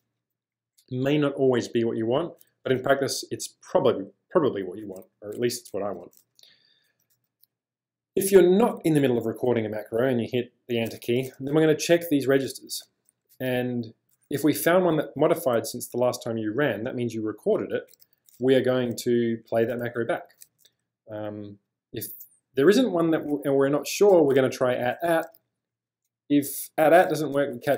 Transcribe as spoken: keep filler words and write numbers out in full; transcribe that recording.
may not always be what you want, but in practice, it's probably, probably what you want, or at least it's what I want. If you're not in the middle of recording a macro and you hit the enter key, then we're going to check these registers. And if we found one that modified since the last time you ran, that means you recorded it, we are going to play that macro back. Um, if there isn't one that and we're not sure, we're going to try at at. If at at doesn't work, we catch